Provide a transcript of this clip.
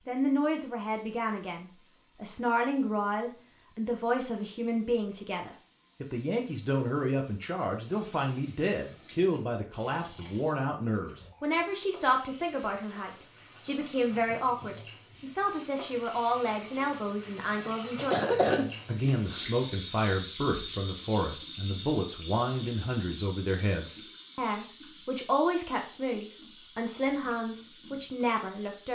Then the noise overhead began again, a snarling growl and the voice of a human being together. If the Yankees don't hurry up and charge, they'll find me dead, killed by the collapse of worn-out nerves. Whenever she stopped to think about her height, she became very awkward and felt as if she were all legs and elbows and ankles and joints. Again, the smoke and fire burst from the forest, and the bullets whined in hundreds over their heads. Hair, which always kept smooth, and slim hands, which never looked dirty.